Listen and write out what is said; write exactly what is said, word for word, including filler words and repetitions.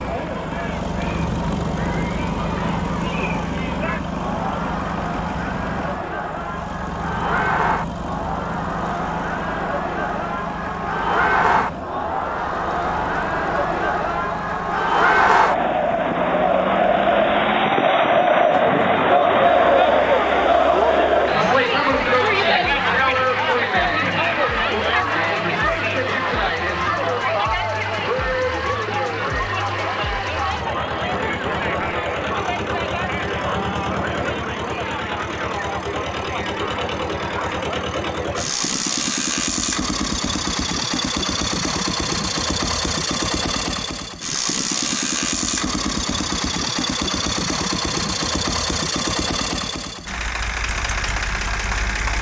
(no speech)